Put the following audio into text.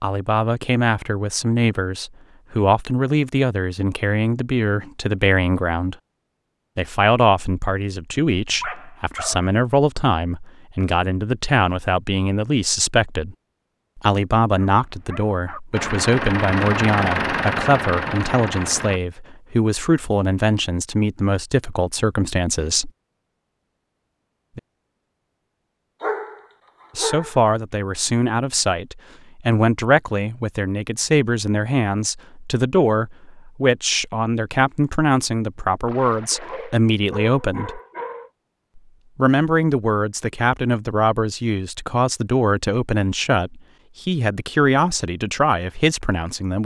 Ali Baba came after with some neighbors, who often relieved the others in carrying the bier to the burying ground. They filed off in parties of 2 each, after some interval of time, and got into the town without being in the least suspected. Ali Baba knocked at the door, which was opened by Morgiana, a clever, intelligent slave, who was fruitful in inventions to meet the most difficult circumstances. So far that they were soon out of sight, and went directly, with their naked sabers in their hands, to the door, which, on their captain pronouncing the proper words, immediately opened. Remembering the words the captain of the robbers used to cause the door to open and shut, he had the curiosity to try if his pronouncing them